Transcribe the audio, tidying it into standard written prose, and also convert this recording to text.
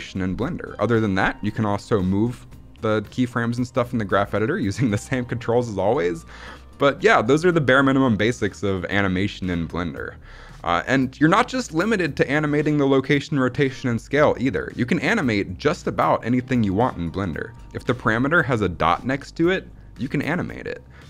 in Blender. Other than that, you can also move the keyframes and stuff in the graph editor using the same controls as always. But yeah, those are the bare minimum basics of animation in Blender. And you're not just limited to animating the location, rotation, and scale either. You can animate just about anything you want in Blender. If the parameter has a dot next to it, you can animate it.